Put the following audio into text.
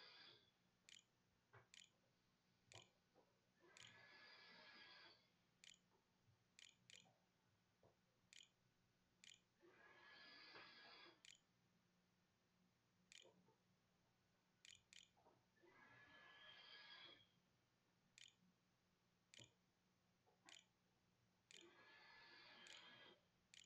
(no speech)